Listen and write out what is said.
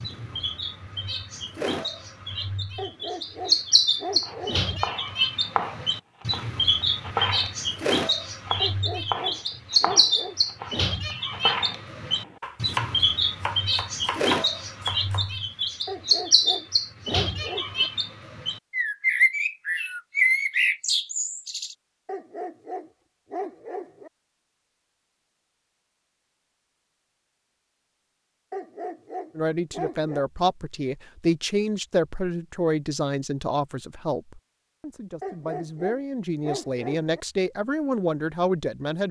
Ready to defend their property, they changed their predatory designs into offers of help. Suggested by this very ingenious lady, and next day everyone wondered how a dead man had